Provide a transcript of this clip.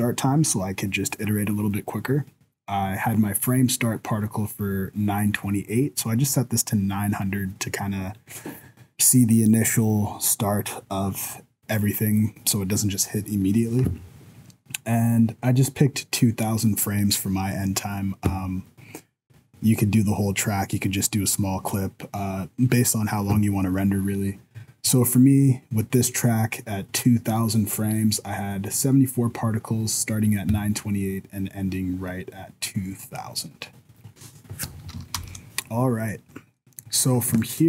start time so I could just iterate a little bit quicker. I had my frame start particle for 928, so I just set this to 900 to kind of see the initial start of everything so it doesn't just hit immediately. And I just picked 2000 frames for my end time. You could do the whole track, you could just do a small clip based on how long you want to render, really. So for me, with this track at 2000 frames, I had 74 particles starting at 928 and ending right at 2000. All right, so from here,